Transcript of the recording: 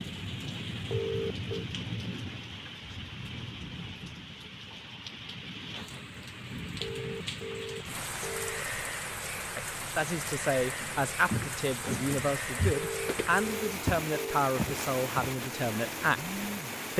That is to say, as applicative of universal good, and the determinate power of the soul having a determinate act.